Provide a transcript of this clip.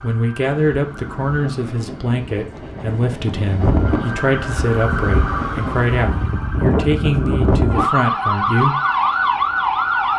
When we gathered up the corners of his blanket and lifted him, he tried to sit upright and cried out, "You're taking me to the front, aren't you?"